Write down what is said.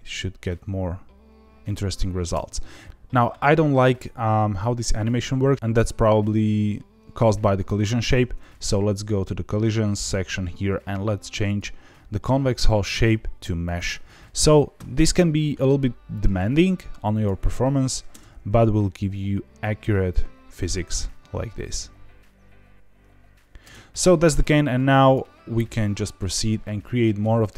should get more interesting results. Now, I don't like how this animation works, and that's probably caused by the collision shape. So let's go to the collisions section here and let's change the convex hull shape to mesh. So this can be a little bit demanding on your performance, but will give you accurate physics like this. So that's the cane, and now we can just proceed and create more of